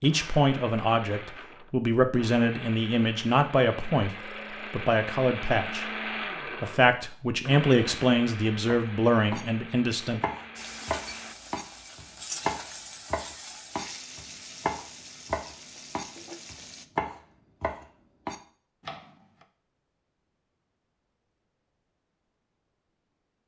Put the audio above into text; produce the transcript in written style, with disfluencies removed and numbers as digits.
Each point of an object will be represented in the image not by a point, but by a colored patch, a fact which amply explains the observed blurring and indistinct.